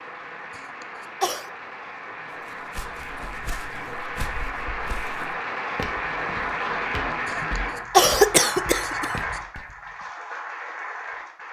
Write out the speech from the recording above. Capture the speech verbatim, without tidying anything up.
(no speech)